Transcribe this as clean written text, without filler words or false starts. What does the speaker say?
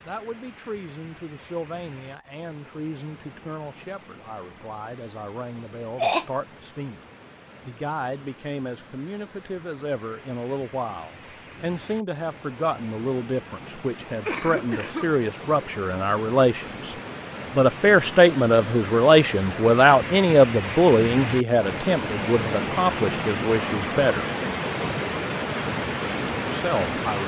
"That would be treason to the Sylvania and treason to Colonel Shepard," I replied, as I rang the bell to start the steamer. The guide became as communicative as ever in a little while, and seemed to have forgotten the little difference which had threatened a serious rupture in our relations, but a fair statement of his relations, without any of the bullying he had attempted, would have accomplished his wishes better.